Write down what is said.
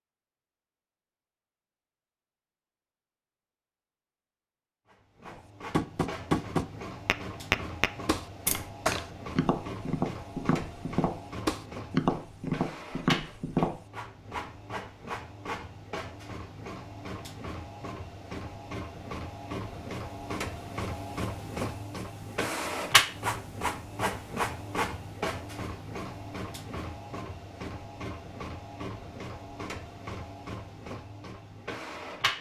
(no speech)